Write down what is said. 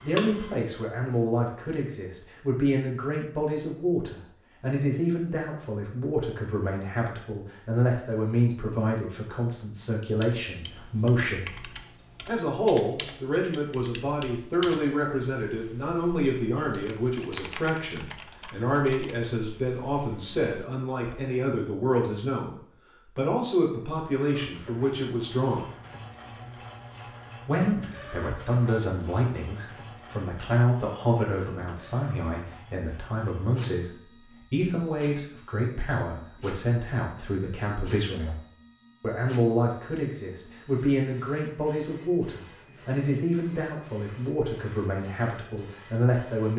The only place where animal life could exist would be in the great bodies of water, and it is even doubtful if water could remain habitable unless there were means provided for constant circulation, motion. As a whole, the regiment was a body thoroughly representative not only of the Army, of which it was a fraction, an army, as has been often said, unlike any other the world has known, but also of the population from which it was drawn. When there were thunders and lightnings from the cloud that hovered over Mount Sinai in the time of Moses, ether waves of great power were sent out through the camp of Israel. Where animal life could exist would be in the great bodies of water, and it is even doubtful if water could remain habitable unless there were